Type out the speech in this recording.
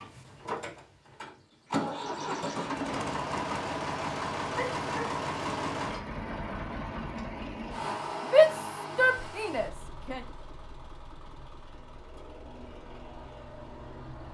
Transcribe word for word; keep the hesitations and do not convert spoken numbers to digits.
Mister Penis, can